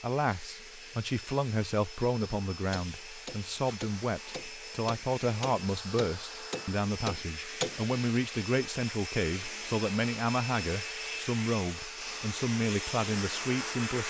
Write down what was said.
Alas! And she flung herself prone upon the ground, and sobbed and wept, till I thought her heart must burst, down the passage, and when we reached the great central cave, saw that many Amahagger, some robed, and some merely clad in the sweet, simple